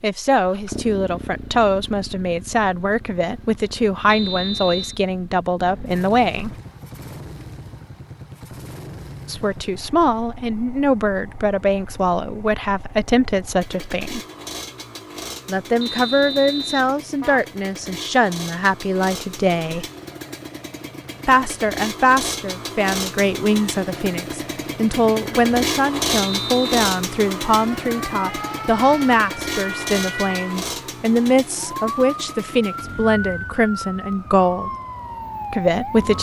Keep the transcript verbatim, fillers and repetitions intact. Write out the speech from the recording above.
If so, his two little front toes must have made sad work of it, with the two hind ones always getting doubled up in the way. Were too small, and no bird but a bank swallow would have attempted such a thing. Let them cover themselves in darkness and shun the happy light of day. Faster and faster fanned the great wings of the phoenix, until when the sun shone full down through the palm tree top, the whole mass burst into flames, in the midst of which the phoenix blended crimson and gold. With the